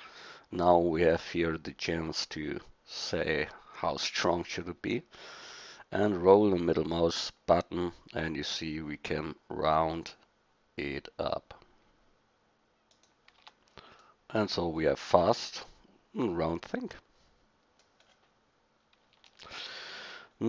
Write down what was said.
Now we have here the chance to say how strong should it be, and roll the middle mouse button, and you see we can round it up. And so we have fast and round thing.